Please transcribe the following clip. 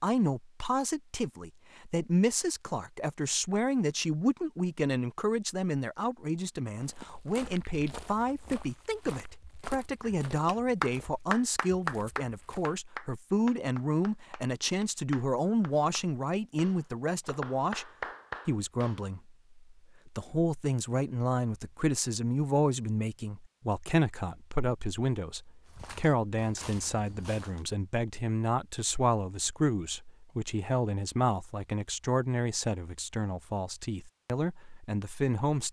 I know positively that Mrs. Clark, after swearing that she wouldn't weaken and encourage them in their outrageous demands, went and paid $5.50. Think of it! Practically $1 a day for unskilled work and, of course, her food and room and a chance to do her own washing right in with the rest of the wash. He was grumbling. The whole thing's right in line with the criticism you've always been making. While Kennicott put up his windows, Carol danced inside the bedrooms and begged him not to swallow the screws, which he held in his mouth like an extraordinary set of external false teeth. Taylor and the Finn homestead